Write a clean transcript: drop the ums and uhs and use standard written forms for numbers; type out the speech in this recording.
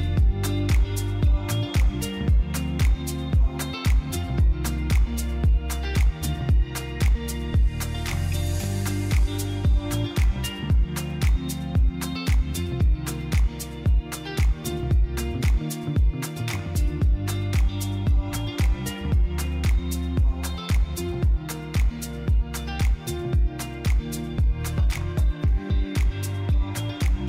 (no speech)